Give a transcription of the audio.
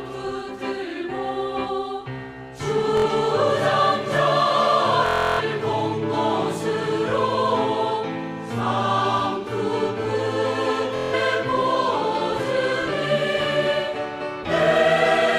(no speech)